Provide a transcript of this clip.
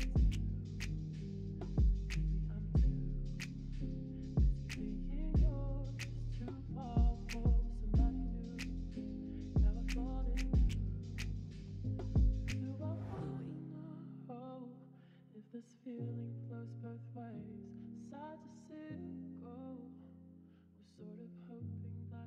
This feeling flows both ways, side to single. We're sort of hoping that